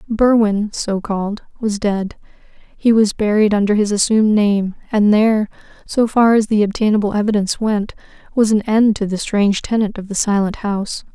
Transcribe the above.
Berwin, so-called, was dead. He was buried under his assumed name, and there, so far as the obtainable evidence went, was an end to the strange tenant of the silent house.